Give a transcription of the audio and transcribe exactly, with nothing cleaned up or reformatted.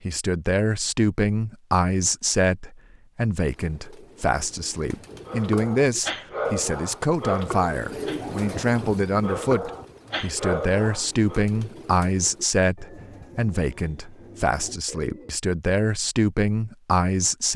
He stood there, stooping, eyes set and vacant, fast asleep. In doing this, he set his coat on fire. When he trampled it underfoot, he stood there, stooping, eyes set and vacant, fast asleep. He stood there, stooping, eyes set.